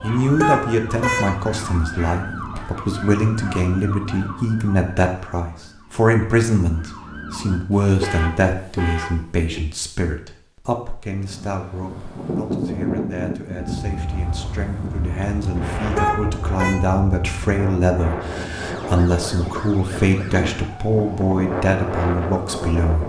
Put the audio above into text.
He knew that the attempt might cost him his life, but was willing to gain liberty even at that price, for imprisonment seemed worse than death to his impatient spirit. Up came the stout rope, knotted here and there to add safety and strength to the hands and feet that were to climb down that frail ladder, unless some cruel fate dashed the poor boy dead upon the rocks below.